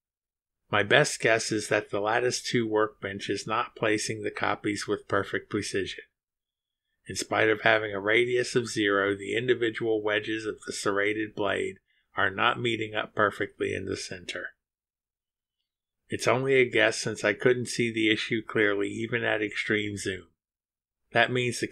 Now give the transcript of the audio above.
My best guess is that the Lattice 2 workbench is not placing the copies with perfect precision. In spite of having a radius of 0, the individual wedges of the serrated blade are not meeting up perfectly in the center. It's only a guess since I couldn't see the issue clearly even at extreme zoom. That means the